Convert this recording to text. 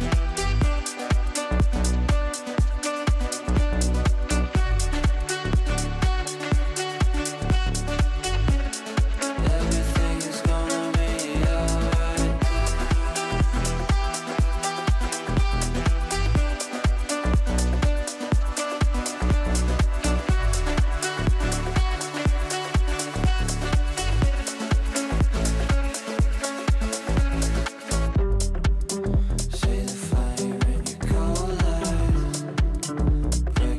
(no speech)